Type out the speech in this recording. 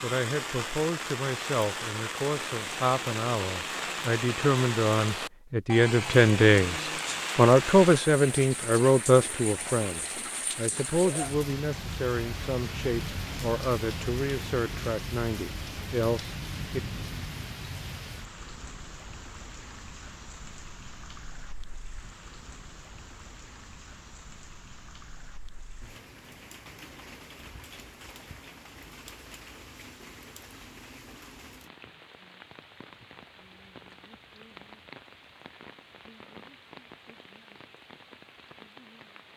What I had proposed to myself in the course of half an hour, I determined on at the end of 10 days. On October 17th, I wrote thus to a friend. I suppose it will be necessary in some shape or other to reassert track 90, else it...